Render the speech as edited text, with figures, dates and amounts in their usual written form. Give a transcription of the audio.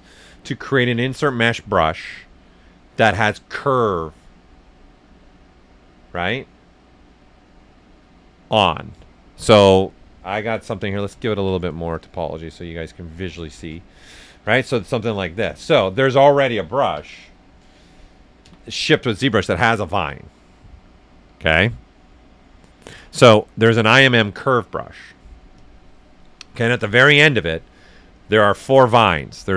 to create an insert mesh brush that has curve, right, on. So I got something here. Let's give it a little bit more topology so you guys can visually see, right? So it's something like this. So there's already a brush shipped with ZBrush that has a vine, okay? So there's an IMM curve brush. Okay, and at the very end of it, there are 4 vines.